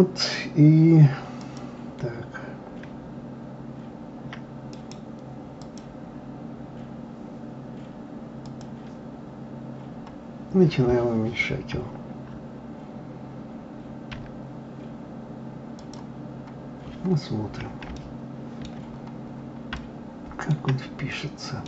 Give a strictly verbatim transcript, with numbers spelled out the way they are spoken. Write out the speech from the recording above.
И так. Начинаем уменьшать его. Посмотрим, как он впишется.